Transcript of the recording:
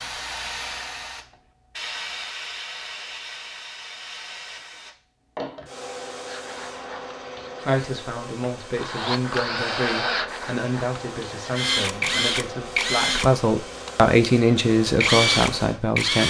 Harris has found more bits of wind-blown debris, an undoubted bit of sandstone, and a bit of black basalt about 18 inches across outside Bell's tent.